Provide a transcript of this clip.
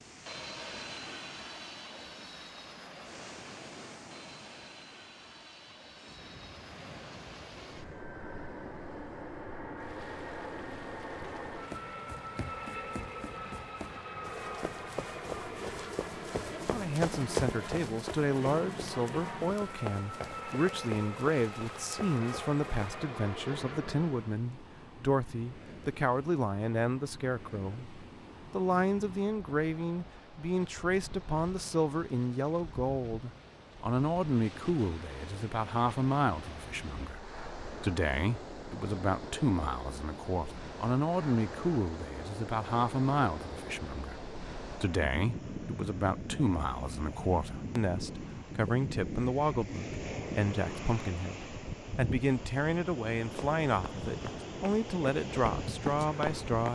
Handsome center table stood a large silver oil can, richly engraved with scenes from the past adventures of the Tin Woodman, Dorothy, the Cowardly Lion, and the Scarecrow, the lines of the engraving being traced upon the silver in yellow gold. On an ordinary cool day, it is about half a mile to the fishmonger. Today, it was about 2 miles and a quarter. On an ordinary cool day, it is about half a mile to the fishmonger. Today, it was about 2 miles and a quarter. Nest, covering Tip and the Wogglebug, and Jack's Pumpkinhead, and begin tearing it away and flying off with it, only to let it drop straw by straw